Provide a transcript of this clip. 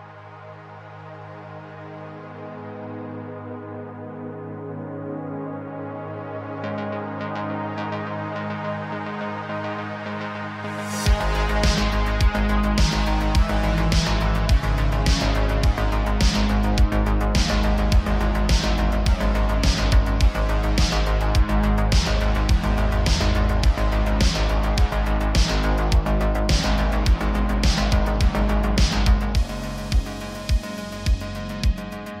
(no speech)